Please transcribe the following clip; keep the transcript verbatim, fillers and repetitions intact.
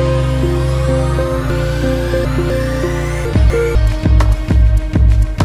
(no speech)